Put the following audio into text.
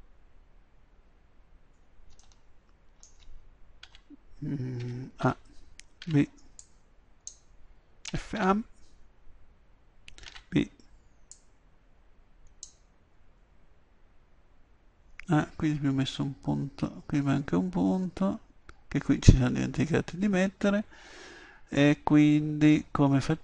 B FM B qui abbiamo messo un punto, qui manca un punto che qui ci siamo dimenticati di mettere, e quindi come facciamo?